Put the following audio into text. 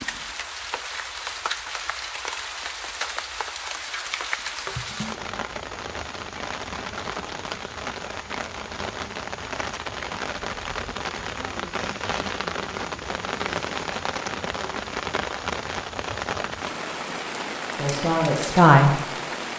Sky.